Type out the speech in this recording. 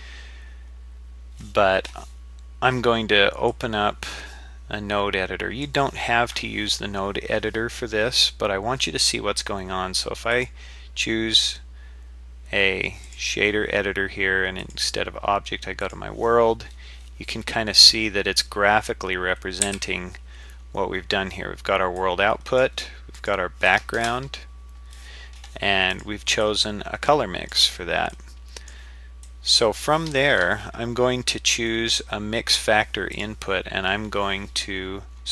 But I'm going to open up a node editor. You don't have to use the node editor for this, but I want you to see what's going on. So if I choose a shader editor here, and instead of object I go to my world, you can kind of see that it's graphically representing what we've done here. We've got our world output, we've got our background, and we've chosen a color mix for that. So from there I'm going to choose a mix factor input, and I'm going to